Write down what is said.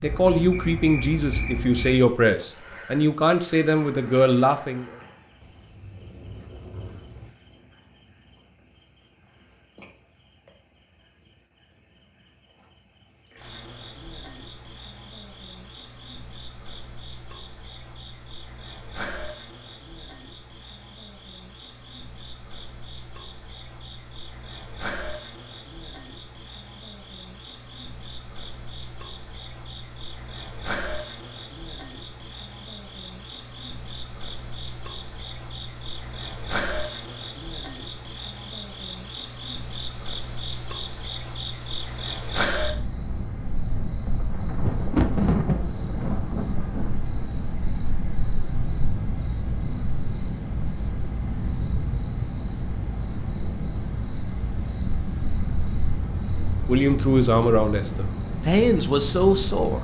They call you creeping Jesus if you say your prayers, and you can't say them with a girl laughing. William threw his arm around Esther. Thanes was so sore.